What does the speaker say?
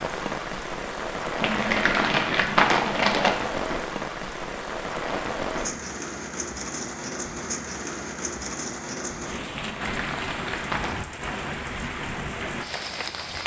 (no speech)